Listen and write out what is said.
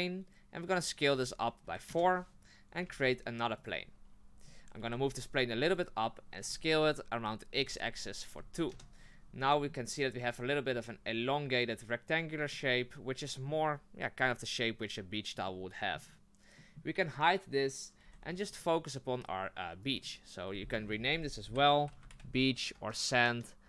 and we're going to scale this up by 4 and create another plane. I'm going to move this plane a little bit up and scale it around the x-axis for 2. Now we can see that we have a little bit of an elongated rectangular shape, which is more kind of the shape which a beach towel would have. We can hide this and just focus upon our beach. So you can rename this as well, beach or sand,